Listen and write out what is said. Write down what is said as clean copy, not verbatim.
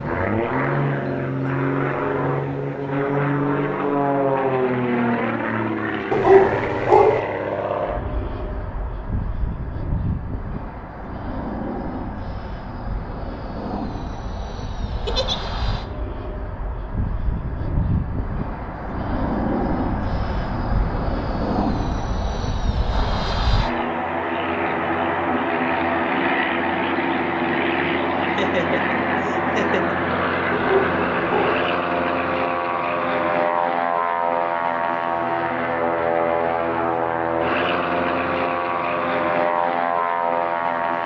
(no speech)